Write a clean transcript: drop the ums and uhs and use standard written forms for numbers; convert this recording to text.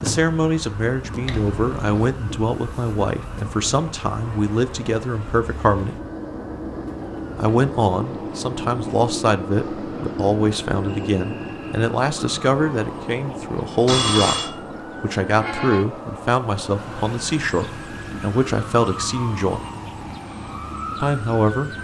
The ceremonies of marriage being over, I went and dwelt with my wife, and for some time we lived together in perfect harmony. I went on, sometimes lost sight of it, but always found it again, and at last discovered that it came through a hole in the rock, which I got through and found myself upon the seashore, at which I felt exceeding joy. Time, however,